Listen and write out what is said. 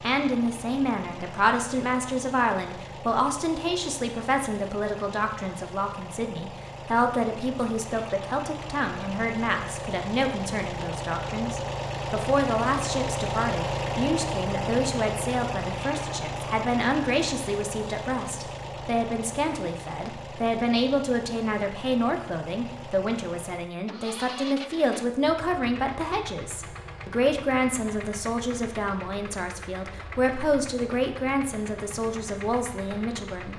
And in the same manner, the Protestant masters of Ireland, while ostentatiously professing the political doctrines of Locke and Sidney, held that a people who spoke the Celtic tongue and heard Mass could have no concern in those doctrines. Before the last ships departed, news came that those who had sailed by the first ships had been ungraciously received at Brest. They had been scantily fed, they had been able to obtain neither pay nor clothing, though winter was setting in, they slept in the fields with no covering but the hedges. The great-grandsons of the soldiers of Dalmoy and Sarsfield were opposed to the great-grandsons of the soldiers of Wolseley and Mitchelburn.